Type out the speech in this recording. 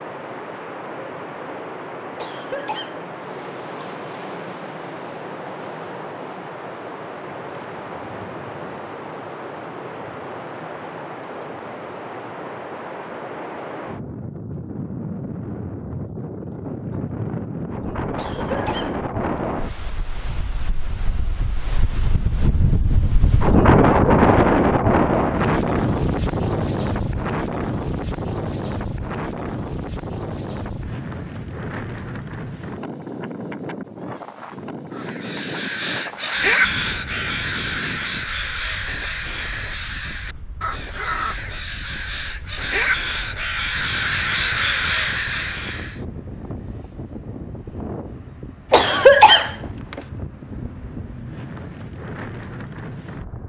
(no speech)